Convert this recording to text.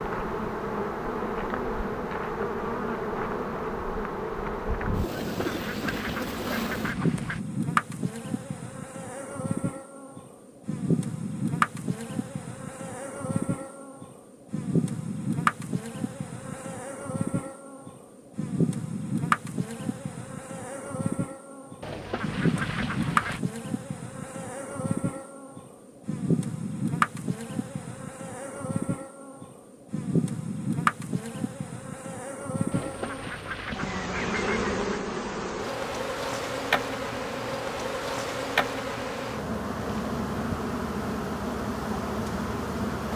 (no speech)